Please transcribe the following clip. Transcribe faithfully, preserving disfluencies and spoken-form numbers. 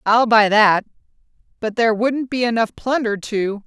I'll buy that. But there wouldn't be enough plunder to